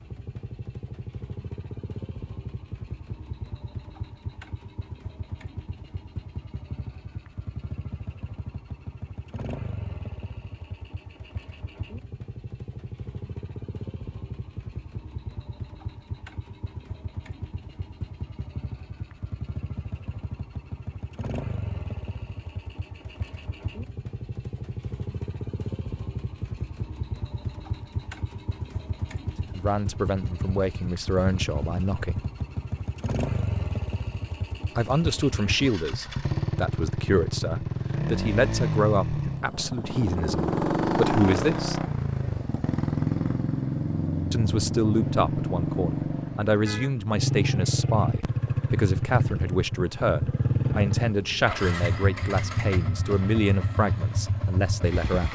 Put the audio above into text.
Ran to prevent them from waking Mr. Earnshaw by knocking. I've understood from Shielders, that was the curate, sir, that he lets her grow up in absolute heathenism. But who is this? Buttons was still looped up at one corner, and I resumed my station as spy, because if Catherine had wished to return, I intended shattering their great glass panes to a million of fragments unless they let her out.